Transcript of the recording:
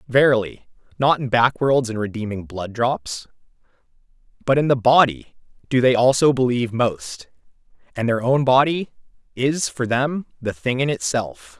Verily, not in backworlds and redeeming blood drops, but in the body do they also believe most, and their own body is, for them, the thing in itself.